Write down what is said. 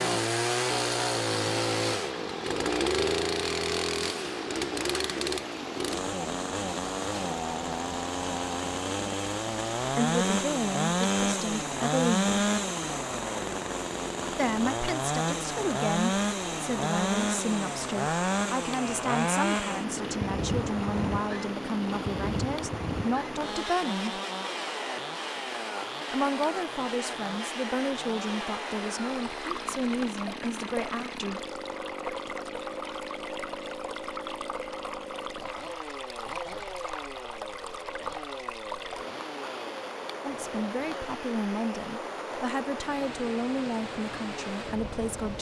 And over there, the distant Evelina. There, my prince stepped at school again, said the rival, sitting up straight. I can understand some parents letting their children run wild and become novel writers, not Dr. Burnham. Among all their father's friends, the Burnham children thought there was no one quite so amusing as the great actor. Once been very popular in London, but had retired to a lonely life in the country at a place called